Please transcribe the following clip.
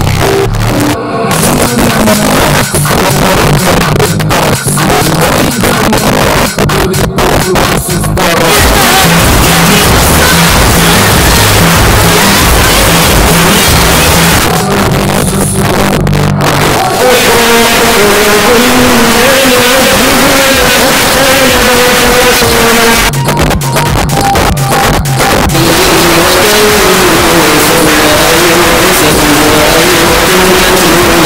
(no speech)